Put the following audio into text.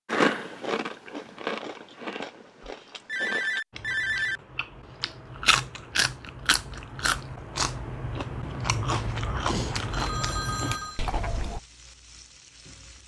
(no speech)